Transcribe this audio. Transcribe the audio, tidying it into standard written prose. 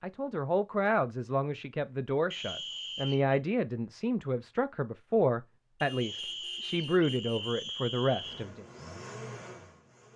I told her whole crowds as long as she kept the door shut, and the idea didn't seem to have struck her before. At least, she brooded over it for the rest of the day.